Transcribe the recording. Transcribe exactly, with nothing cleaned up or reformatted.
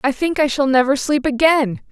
I think I shall never sleep again.